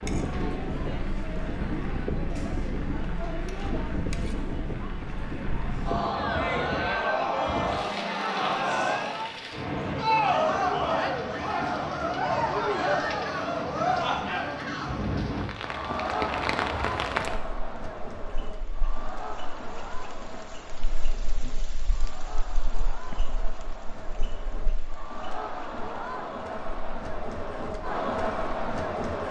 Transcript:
(no speech)